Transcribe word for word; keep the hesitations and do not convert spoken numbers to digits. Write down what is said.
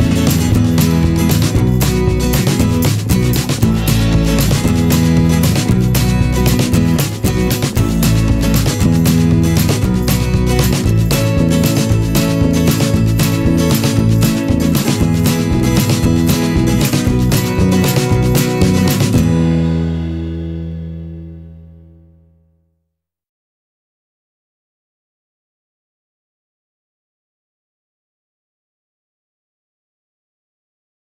(no speech)